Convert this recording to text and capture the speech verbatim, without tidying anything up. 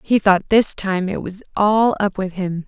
He thought this time it was all up with him.